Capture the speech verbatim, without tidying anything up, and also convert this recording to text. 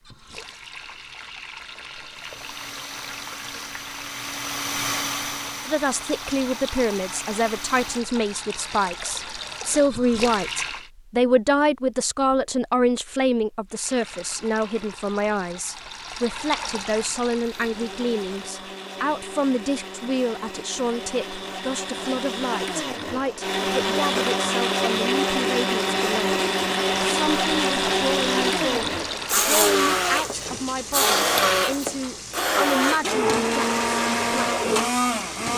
Covered as thickly with the pyramids as ever Titan's mace with spikes, silvery white, they were dyed with the scarlet and orange flaming of the surface now hidden from my eyes, reflected those sullen and angry gleamings. Out from the disked wheel at its shorn tip gushed a flood of light, light that gathered itself from the leaping radiance below. Something was drawing me forward, drawing me out of my body into unimaginable depths of blackness.